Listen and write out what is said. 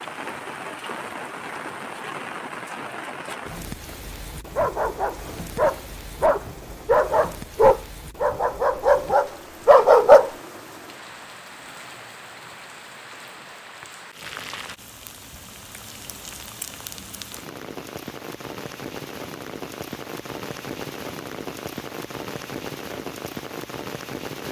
(no speech)